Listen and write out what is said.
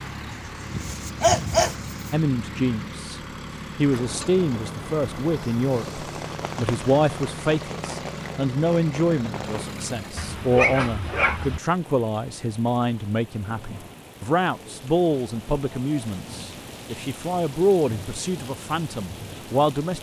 Eminent genius. He was esteemed as the first wit in Europe, but his wife was faithless, and no enjoyment or success or honour could tranquilise his mind and make him happy. Of routs, balls and public amusements, if she fly abroad in pursuit of a phantom, while domestic